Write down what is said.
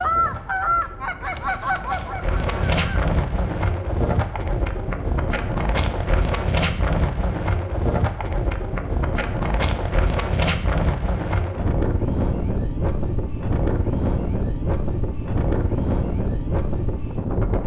(no speech)